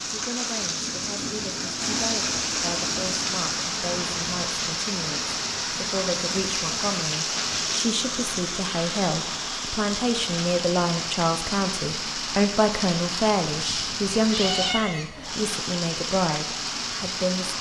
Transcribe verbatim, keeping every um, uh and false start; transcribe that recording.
Generates the possibilities developed by the first march of days and nights continuance before they could reach Montgomery, she should proceed to Hay Hill, a plantation near the line of Charles County, owned by Colonel Fairlie, whose young daughter Fanny, recently made a bride, had been the